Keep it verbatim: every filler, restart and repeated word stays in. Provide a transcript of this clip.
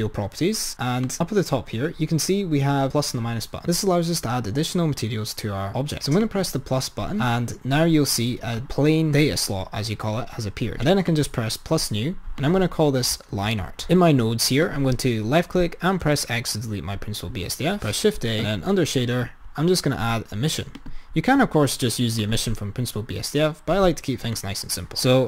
properties, and up at the top here you can see we have plus and the minus button. This allows us to add additional materials to our object. So I'm going to press the plus button, and now you'll see a plain data slot, as you call it, has appeared. And then I can just press plus new, and I'm going to call this line art. In my nodes here, I'm going to left click and press X to delete my principal B S D F, press shift A, and then under shader I'm just going to add emission. You can of course just use the emission from principal B S D F, but I like to keep things nice and simple. So